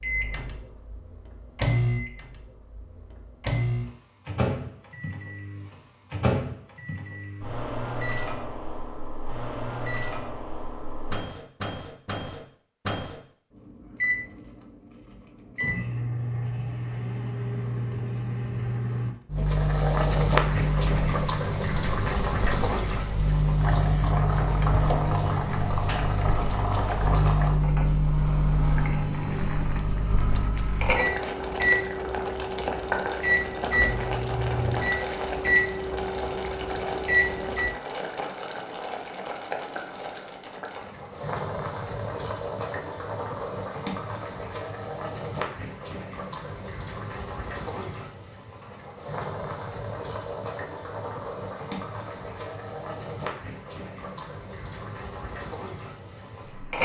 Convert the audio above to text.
(no speech)